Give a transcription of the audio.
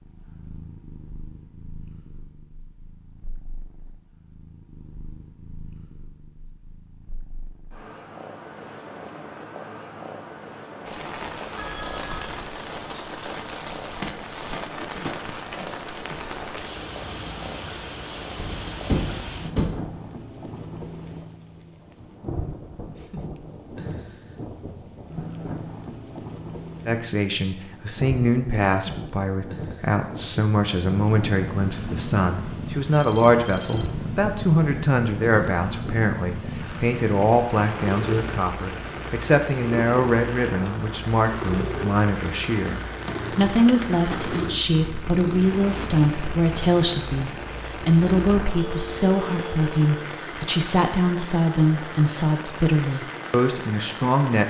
Vexation of seeing noon pass by without so much as a momentary glimpse of the sun. She was not a large vessel, about 200 tons or thereabouts apparently, painted all black down to the copper, excepting a narrow red ribbon which marked the line of her sheer. Nothing was left to each sheep but a wee little stump where a tail should be, and little Bo Peep was so heartbroken that she sat down beside them and sobbed bitterly. Enclosed in a strong net